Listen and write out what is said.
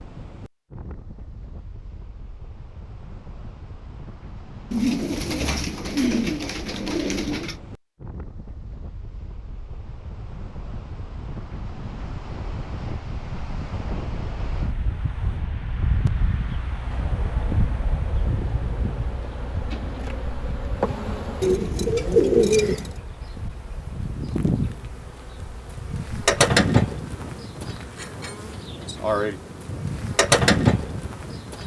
Alright.